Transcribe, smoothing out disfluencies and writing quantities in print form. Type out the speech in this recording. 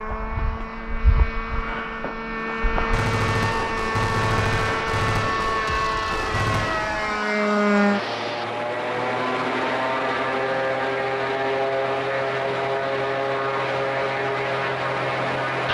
(no speech)